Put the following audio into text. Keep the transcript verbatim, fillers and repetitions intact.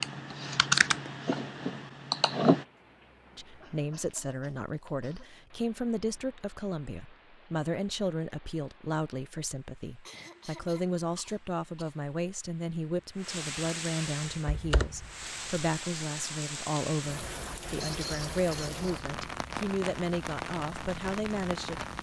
Names, et cetera not recorded, came from the District of Columbia. Mother and children appealed loudly for sympathy. My clothing was all stripped off above my waist, and then he whipped me till the blood ran down to my heels. Her back was lacerated all over. The Underground Railroad movement. He knew that many got off, but how they managed it,